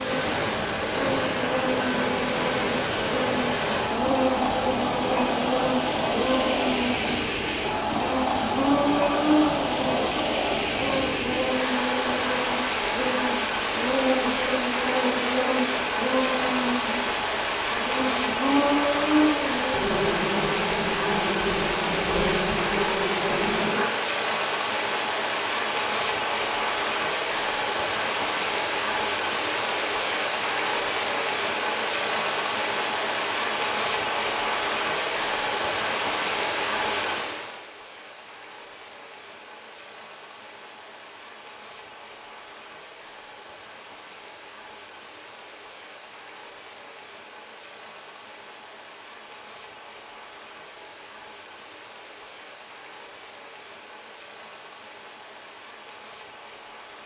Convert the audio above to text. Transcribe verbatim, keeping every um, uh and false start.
(no speech)